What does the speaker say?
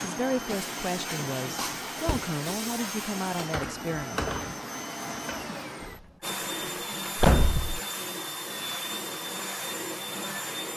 His very first question was, "Well, Colonel, how did you come out on that experiment?"